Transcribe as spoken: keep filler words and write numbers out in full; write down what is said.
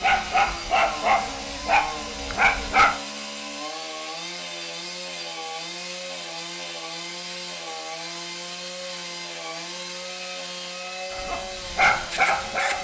(no speech)